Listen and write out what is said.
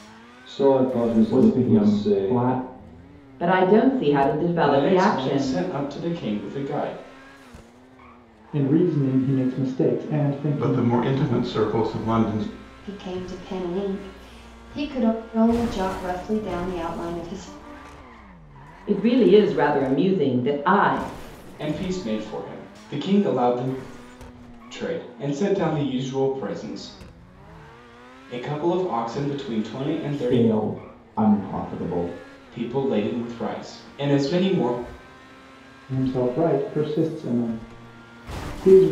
So I thought this was flat. But I don't see how to develop the action. Sent up to the king with a guide. In reasoning, he makes mistakes and thinking. But the more intimate circles of London's... He came to pen and ink. He could only jot roughly down the outline of his... It really is rather amusing that I... And peace made for him. The king allowed them trade and set down the usual presents. A couple of oxen between 20 and 30... Scale, unprofitable. People laden with rice, and as many more. Himself right persists in them. These